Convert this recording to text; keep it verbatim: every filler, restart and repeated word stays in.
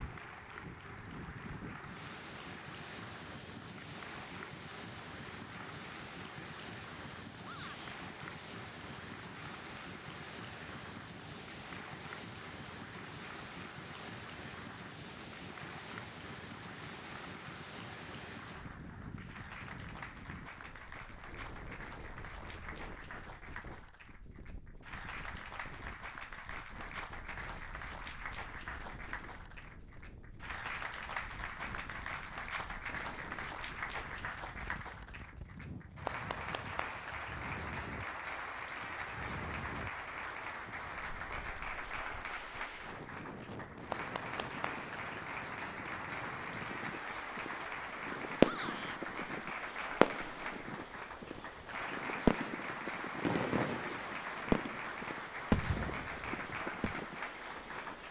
(no speech)